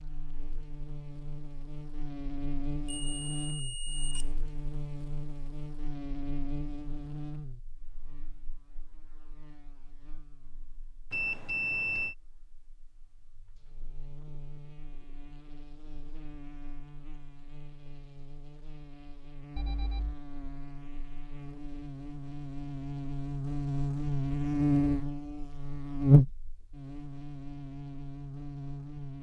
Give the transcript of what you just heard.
(no speech)